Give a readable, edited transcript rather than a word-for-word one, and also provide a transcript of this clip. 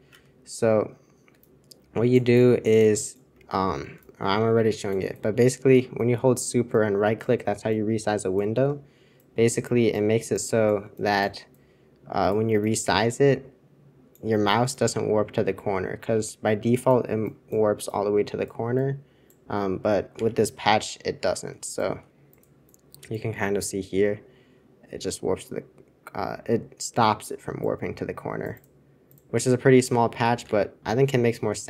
So what you do is, I'm already showing it, but basically when you hold super and right click, that's how you resize a window. Basically it makes it so that when you resize it, your mouse doesn't warp to the corner, because by default it warps all the way to the corner, but with this patch it doesn't. So you can kind of see here, it just warps to the it stops it from warping to the corner, which is a pretty small patch, but I think it makes more sense